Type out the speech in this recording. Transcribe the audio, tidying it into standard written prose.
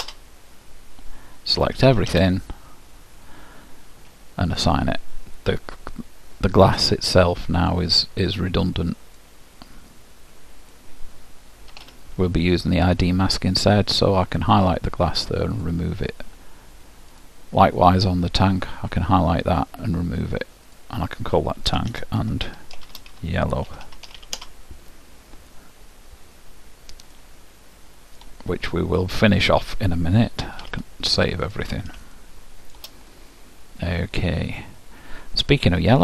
select everything and assign it. The glass itself now is redundant. We'll be using the ID mask instead, so I can highlight the glass there and remove it. Likewise on the tank, I can highlight that and remove it, and I can call that tank and yellow, which we will finish off in a minute. I can save everything. Okay, speaking of yellow,